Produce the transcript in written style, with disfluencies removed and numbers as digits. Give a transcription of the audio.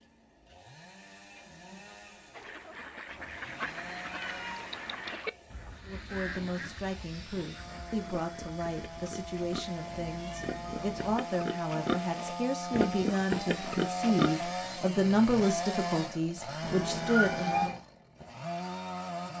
Record the most striking proof, brought to light the situation of things. Its author, however, had scarcely begun to conceive of the numberless difficulties which stood in the